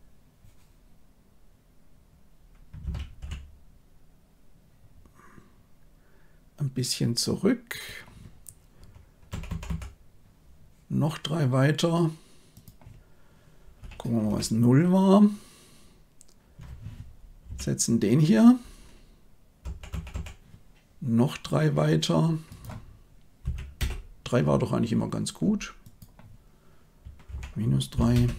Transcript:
Ein bisschen zurück. Noch 3 weiter. Gucken wir mal, was 0 war. Setzen den hier. Noch 3 weiter. 3 war doch eigentlich immer ganz gut. -3.